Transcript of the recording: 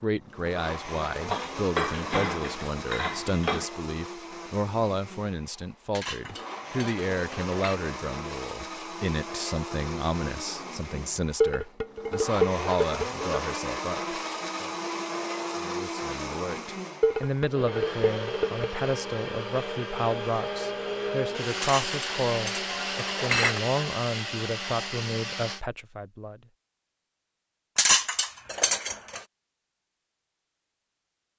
great grey eyes wide, filled with incredulous wonder, stunned disbelief. Norhala, for an instant, faltered. Through the air came a louder drum roll. In it, something ominous, something sinister. I saw Norhala draw herself up. Listening alert. In the middle of the clearing, on a pedestal of roughly piled rocks, there stood a cross of coral, extending long arms you would have thought were made of petrified blood.